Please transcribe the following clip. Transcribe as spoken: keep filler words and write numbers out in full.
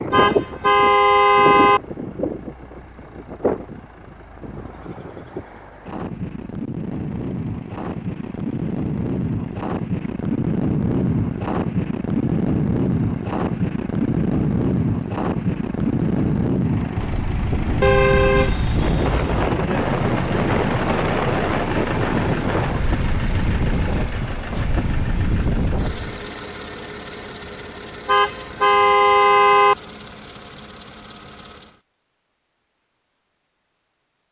(no speech)